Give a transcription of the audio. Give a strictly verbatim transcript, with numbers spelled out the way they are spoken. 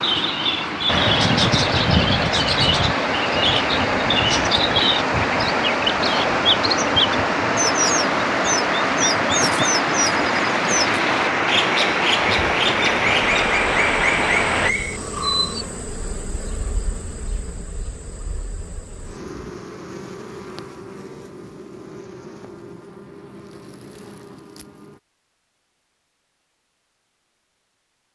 (no speech)